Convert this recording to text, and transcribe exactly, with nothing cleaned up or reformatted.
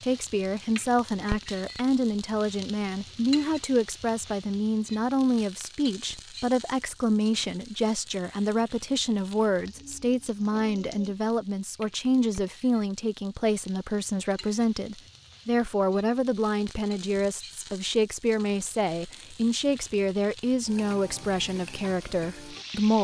Shakespeare, himself an actor and an intelligent man, knew how to express by the means not only of speech, but of exclamation, gesture, and the repetition of words, states of mind and developments or changes of feeling taking place in the persons represented. Therefore, whatever the blind panegyrists of Shakespeare may say, in Shakespeare there is no expression of character.